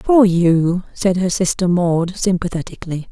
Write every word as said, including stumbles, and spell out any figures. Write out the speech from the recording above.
"Poor you," said her sister Maud sympathetically.